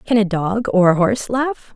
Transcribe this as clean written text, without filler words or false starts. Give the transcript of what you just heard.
Can a dog or a horse laugh?